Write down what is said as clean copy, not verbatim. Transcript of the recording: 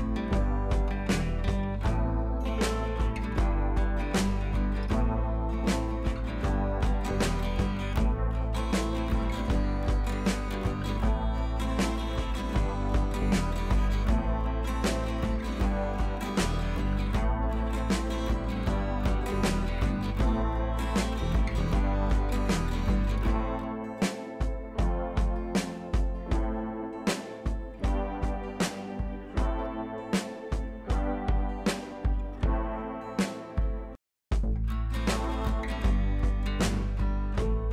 (no speech)